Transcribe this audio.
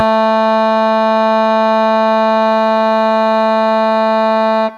(no speech)